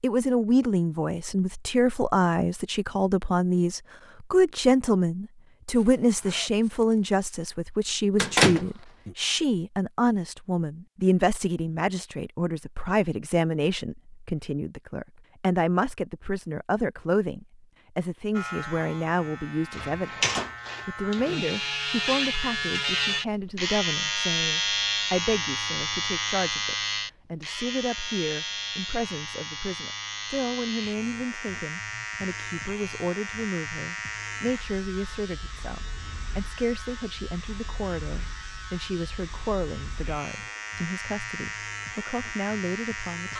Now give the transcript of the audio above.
It was in a wheedling voice and with tearful eyes that she called upon these good gentlemen to witness the shameful injustice with which she was treated. She, an honest woman. "The investigating magistrate orders a private examination," continued the clerk, "and I must get the prisoner other clothing, as the things he is wearing now will be used as evidence." With the remainder, he formed a package which he handed to the governor, saying, "I beg you, sir, to take charge of this, and to seal it up here in presence of the prisoner." Still, when her name had been taken, and a keeper was ordered to remove her, nature reasserted itself, and scarcely had she entered the corridor than she was heard quarreling with the guard. In his custody, Lecoq now laid it upon the